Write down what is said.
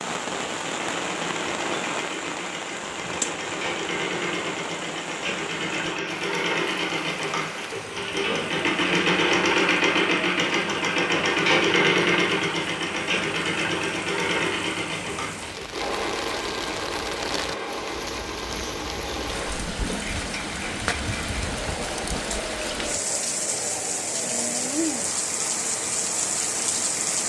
(no speech)